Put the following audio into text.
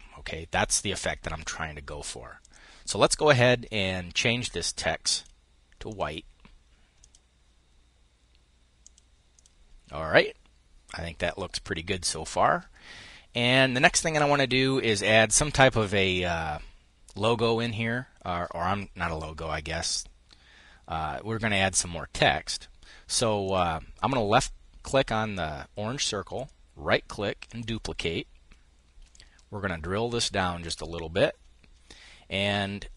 Okay, that's the effect that I'm trying to go for. So let's go ahead and change this text to white. All right, I think that looks pretty good so far. And the next thing that I want to do is add some type of a logo in here, or I'm not a logo, I guess. We're going to add some more text. So I'm going to left click on the orange circle, right click and duplicate. We're going to drill this down just a little bit, and